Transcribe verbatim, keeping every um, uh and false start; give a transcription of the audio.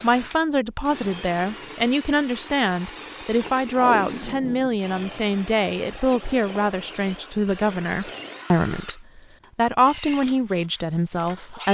My funds are deposited there, and you can understand that if I draw out ten million on the same day it will appear rather strange to the governor that often when he raged at himself, as M.